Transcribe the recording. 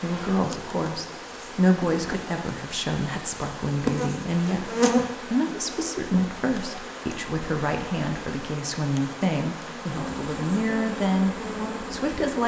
They were girls, of course. No boys could ever have shown that sparkling beauty, and yet none of this was certain at first. Each with her right hand for the gay swimming thing, they held up a little mirror, then, swift as